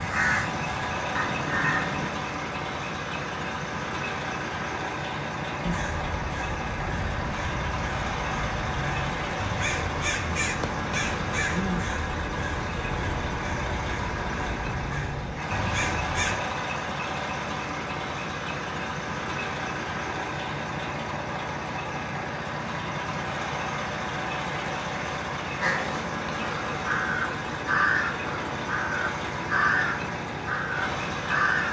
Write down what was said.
(no speech)